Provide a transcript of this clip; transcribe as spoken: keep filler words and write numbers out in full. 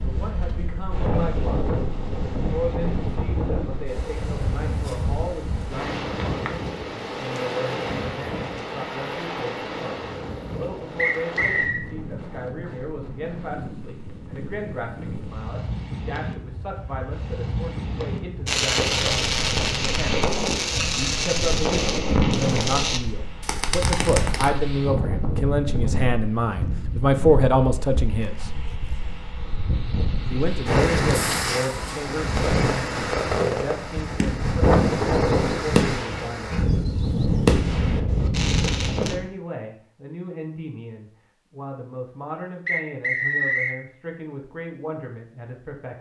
What had become of my father? Before then perceived that what they had taken over the night for all was designed for honor, and there were a little before daybreak, perceived that Skrymir was again fast asleep, and again grasping his mallet, he dashed it with such violence that his horse's way hit the ground. He kept up the wheel, and not the wheel. Foot to foot, I bent me over him, clenching his hand in mine, with my forehead almost touching his. He went to the very hill, where the chamber of death came to him. There he lay, the new Endymion, while the most modern of Dianas hung over him, stricken with great wonderment at his perfection.